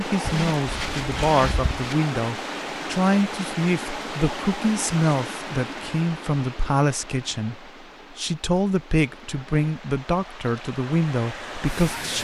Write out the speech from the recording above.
his nose to the bars of the window, trying to sniff the cooking smells that came from the palace kitchen. She told the pig to bring the doctor to the window because she